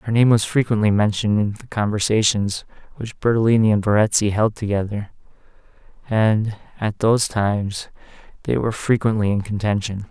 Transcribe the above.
Her name was frequently mentioned in the conversations which Bertolini and Verezzi held together, and at those times they were frequently in contention.